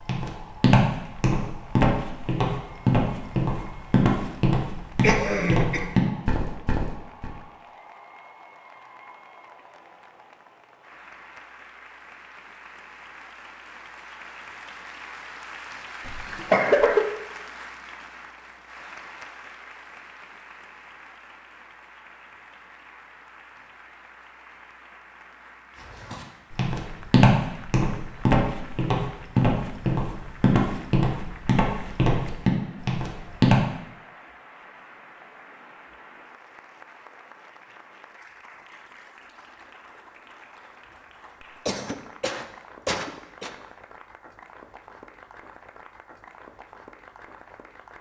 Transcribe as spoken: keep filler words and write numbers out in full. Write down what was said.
(no speech)